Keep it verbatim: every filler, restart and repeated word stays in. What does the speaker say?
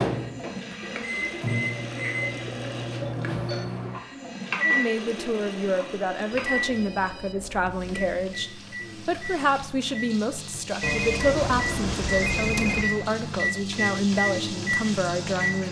He made the tour of Europe without ever touching the back of his traveling carriage. But perhaps we should be most struck with the total absence of those elegant little articles which now embellish and encumber our drawing room.